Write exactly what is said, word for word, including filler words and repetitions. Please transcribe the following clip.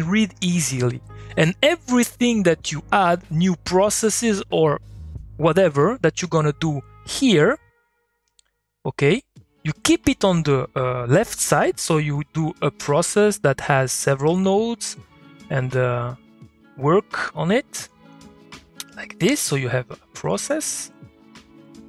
read easily. And everything that you add, new processes or whatever that you're gonna do here, okay, you keep it on the uh, left side. So you do a process that has several nodes and uh, work on it like this. So you have a process.